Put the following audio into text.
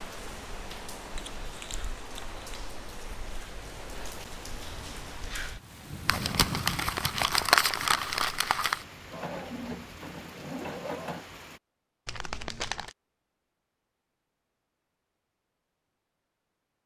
(no speech)